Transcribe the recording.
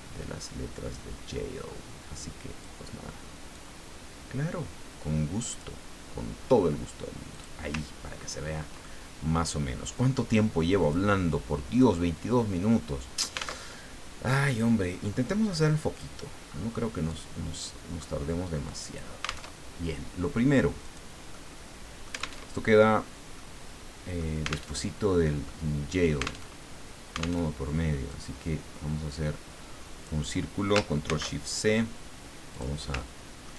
de las letras de Yale. Así que, pues nada. Claro, con gusto, con todo el gusto del mundo. Ahí, para que se vea más o menos. ¿Cuánto tiempo llevo hablando? Por Dios, 22 minutos. Ay, hombre, intentemos hacer el foquito. No creo que nos tardemos demasiado. Bien, lo primero. Esto queda despuesito del Yale. Un nodo por medio. Así que vamos a hacer un círculo. Control Shift C. Vamos a